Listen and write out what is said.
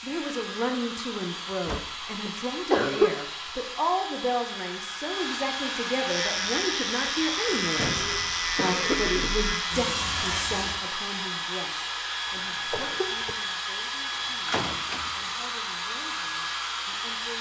There was a running to and fro, and a draught of air, but all the bells rang so exactly together that one could not hear any noise. But it was death who sat upon his breast, and had plucked out his golden keys, and held in one hand the emperor's